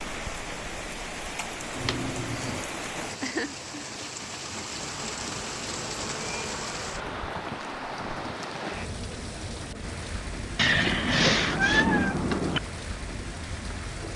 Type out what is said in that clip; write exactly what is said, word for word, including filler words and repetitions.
(no speech)